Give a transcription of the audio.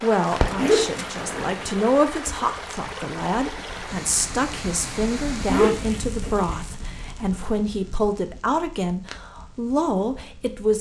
Well, I should just like to know if it's hot, thought the lad, and stuck his finger down into the broth. And when he pulled it out again, lo, it was